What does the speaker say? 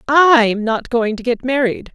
I'm not going to get married.